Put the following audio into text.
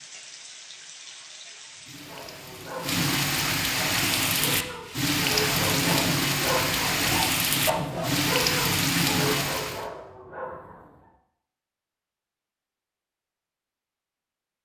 (no speech)